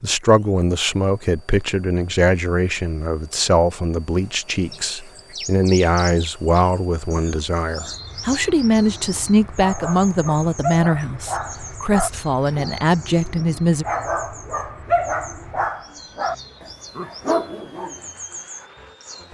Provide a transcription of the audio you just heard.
The struggle in the smoke had pictured an exaggeration of itself on the bleached cheeks and in the eyes wild with one desire. How should he manage to sneak back among them all at the manor house, crestfallen and abject in his misery?